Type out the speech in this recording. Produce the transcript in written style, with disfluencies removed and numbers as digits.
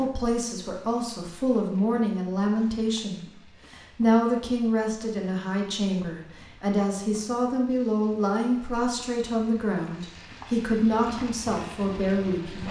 All places were also full of mourning and lamentation. Now the king rested in a high chamber, and as he saw them below lying prostrate on the ground, he could not himself forbear weeping.